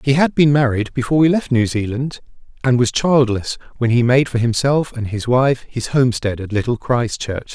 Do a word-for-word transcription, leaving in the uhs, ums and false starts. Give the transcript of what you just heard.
He had been married before we left New Zealand and was childless when he made for himself and his wife his homestead at Little Christchurch.